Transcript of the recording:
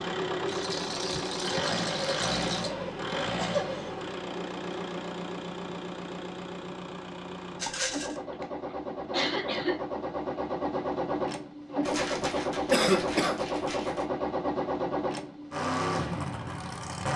(no speech)